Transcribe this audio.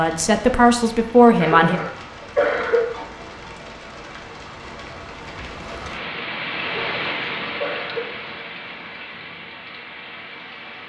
set the parcels before him on his...